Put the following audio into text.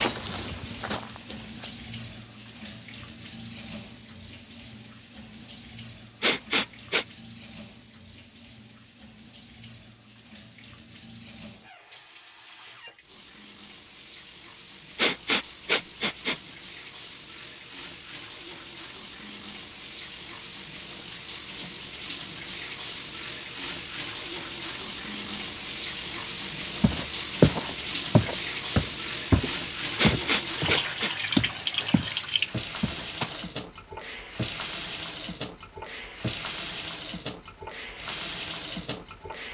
(no speech)